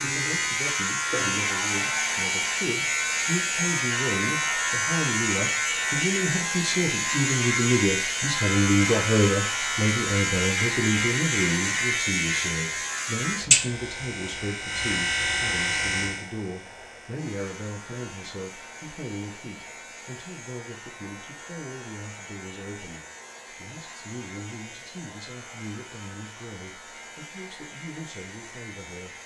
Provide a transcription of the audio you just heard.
beginning had concerted even with the nigger, this having been got over. Lady Arabella visited into another room where tea was served. Mary sitting at the table spread for tea, Adam stood near the door. Lady Arabella found herself complaining of heat, and told Barbara Footman to throw all the outer doors open. She asked me to leave to tea this afternoon at Diamond Grove, and hopes that you also will favour her.